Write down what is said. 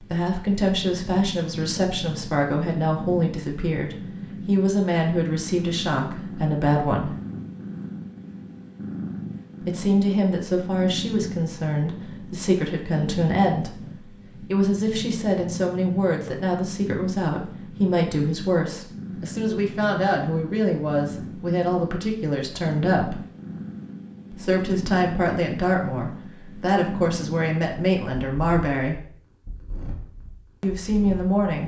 The half-contemptuous fashion of his reception of Spargo had now wholly disappeared. He was a man who had received a shock, and a bad one. It seemed to him that so far as she was concerned, the secret had come to an end. It was as if she said in so many words that now the secret was out, he might do his worst. As soon as we found out who he really was, we had all the particulars turned up. Served his time partly at Dartmoor. That, of course, is where he met Maitland or Marbury. You've seen me in the morning.